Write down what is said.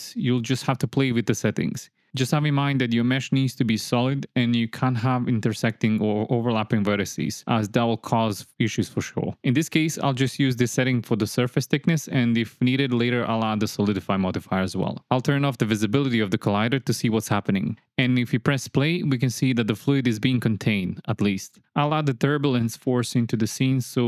you'll just have to play with the settings. Just have in mind that your mesh needs to be solid and you can't have intersecting or overlapping vertices, as that will cause issues for sure. In this case, I'll just use this setting for the surface thickness, and if needed later, I'll add the solidify modifier as well. I'll turn off the visibility of the collider to see what's happening. And if you press play, we can see that the fluid is being contained, at least. I'll add the turbulence force into the scene so